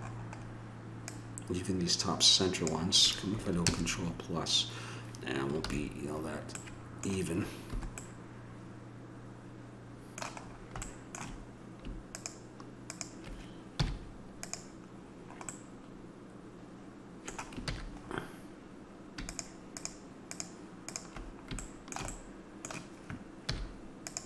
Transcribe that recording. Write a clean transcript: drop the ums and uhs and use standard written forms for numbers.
leaving these top center ones. Come if I do Control plus, and it won't be, you know, that even.